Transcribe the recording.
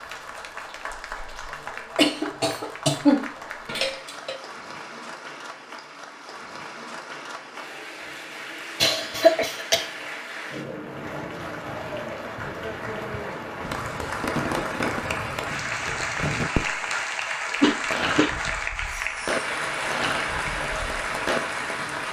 (no speech)